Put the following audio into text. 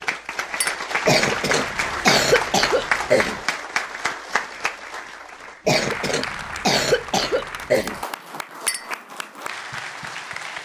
(no speech)